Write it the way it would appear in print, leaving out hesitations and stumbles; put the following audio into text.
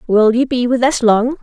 Will you be with us long?